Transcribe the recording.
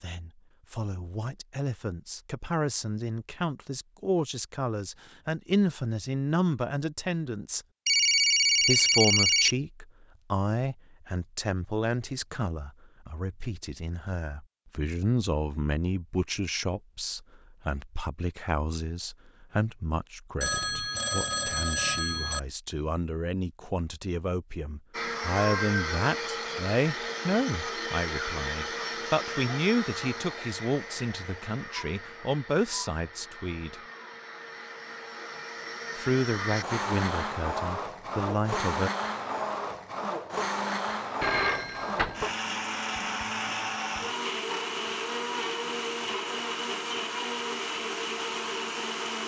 Then follow white elephants, caparisoned in countless gorgeous colours, and infinite in number and attendants; his form of cheek, eye, and temple, and his colour, are repeated in her. Visions of many butchers' shops, and public houses, and much credit. What can she rise to under any quantity of opium? Higher than that, eh? No, I replied, but we knew that he took his walks into the country on both sides Tweed. Through the ragged window curtain, the light of a